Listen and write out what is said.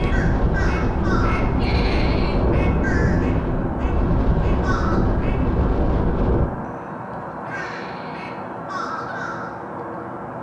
(no speech)